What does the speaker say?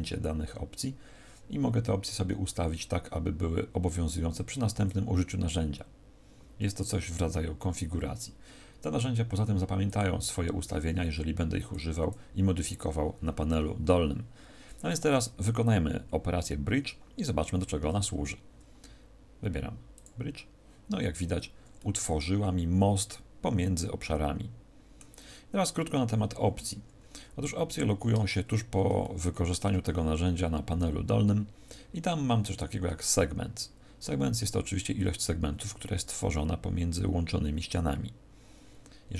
danych opcji i mogę te opcje sobie ustawić tak, aby były obowiązujące przy następnym użyciu narzędzia. Jest to coś w rodzaju konfiguracji. Te narzędzia poza tym zapamiętają swoje ustawienia, jeżeli będę ich używał i modyfikował na panelu dolnym. No więc teraz wykonajmy operację bridge i zobaczmy, do czego ona służy. Wybieram bridge. No i jak widać, utworzyła mi most pomiędzy obszarami. Teraz krótko na temat opcji. Otóż opcje lokują się tuż po wykorzystaniu tego narzędzia na panelu dolnym i tam mam coś takiego jak segments. Segments jest to oczywiście ilość segmentów, która jest tworzona pomiędzy łączonymi ścianami.